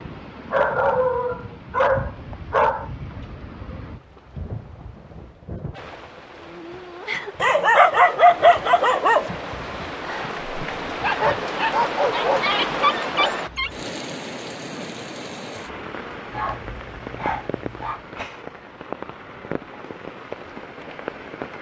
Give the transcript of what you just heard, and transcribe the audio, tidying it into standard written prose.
(no speech)